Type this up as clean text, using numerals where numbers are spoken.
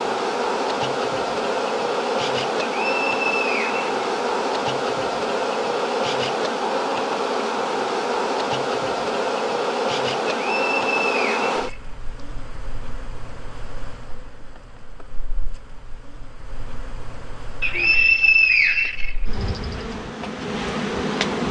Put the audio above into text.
(no speech)